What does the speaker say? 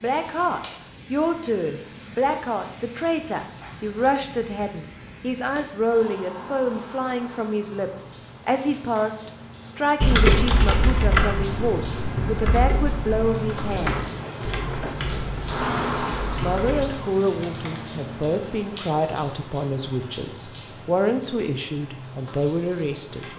Blackheart, your turn. Blackheart, the traitor. He rushed at Hadden, his eyes rolling and foam flying from his lips, as he passed, striking the chief Maputa from his horse with a backward blow of his hand. Mother and Cora Waters had both been tried out upon as witches. Warrants were issued, and they were arrested.